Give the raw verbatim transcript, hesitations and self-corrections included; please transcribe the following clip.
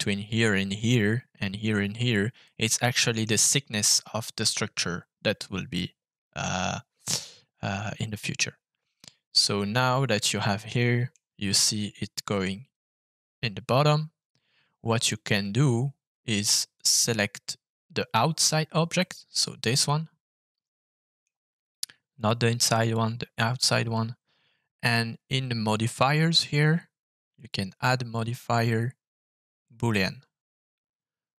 between here and here and here and here, it's actually the thickness of the structure that will be uh, uh, in the future. So now that you have here, you see it going in the bottom. What you can do is select the outside object, so this one, not the inside one, the outside one. And in the modifiers here, you can add modifier Boolean.